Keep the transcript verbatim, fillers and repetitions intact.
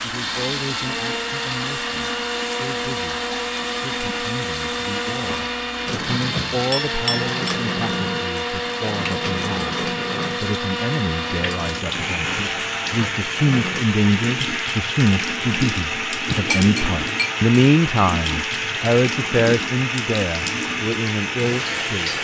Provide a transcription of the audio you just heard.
It is always in action and motion, so busy, so pretending to be all, against all the powers and faculties that form a thing whole, that if an enemy dare rise up against it, it is the soonest endangered, the soonest diseased of any part. In the meantime, Herod's affairs in Judea were in an ill state.